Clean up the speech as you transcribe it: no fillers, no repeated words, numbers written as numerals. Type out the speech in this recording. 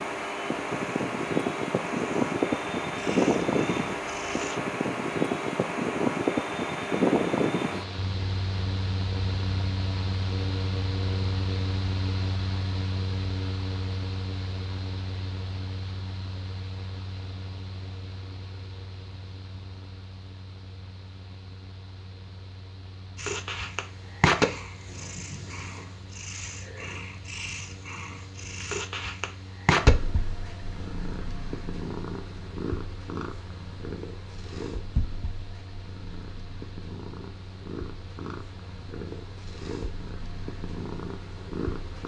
(no speech)